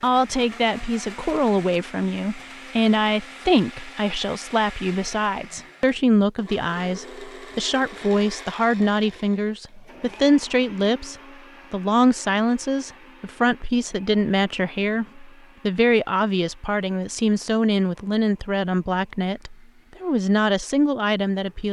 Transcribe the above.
I'll take that piece of coral away from you, and I think I shall slap you besides." The searching look of the eyes, the sharp voice, the hard knotty fingers, the thin straight lips, the long silences, the front piece that didn't match her hair, the very obvious parting that seemed sewn in with linen thread on black net. There was not a single item that appealed